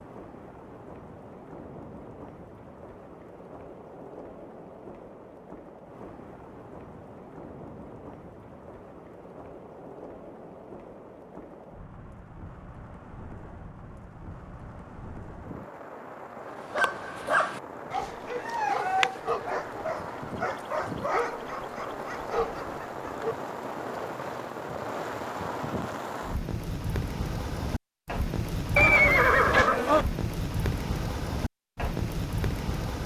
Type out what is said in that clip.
(no speech)